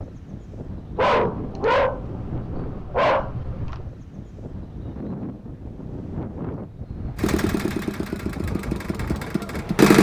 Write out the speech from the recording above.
(no speech)